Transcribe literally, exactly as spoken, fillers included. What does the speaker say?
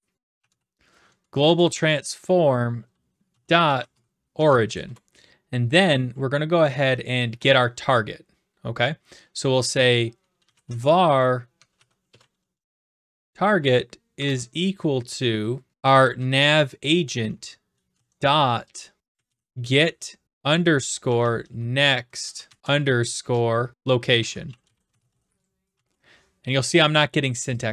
global transform dot origin. And then we're going to go ahead and get our target. Okay. So we'll say var target is equal to our nav agent dot get underscore next underscore location. And you'll see I'm not getting syntax